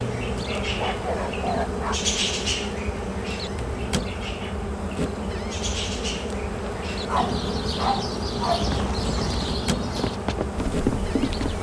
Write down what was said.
(no speech)